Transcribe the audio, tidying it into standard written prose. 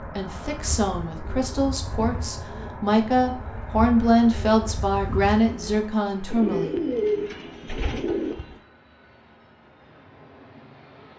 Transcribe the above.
and thick sown with crystals, quartz, mica, hornblende, feldspar, granite, zircon, tourmaline.